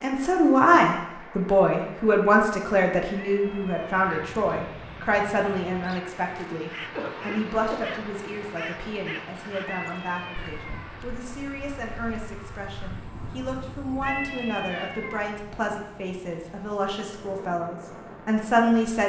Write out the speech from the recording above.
"And so do I," the boy, who had once declared that he knew who had founded Troy, cried suddenly and unexpectedly, and he blushed up to his ears like a peony, as he had done on that occasion. With a serious and earnest expression, he looked from one to another of the bright, pleasant faces of the luscious schoolfellows, and suddenly said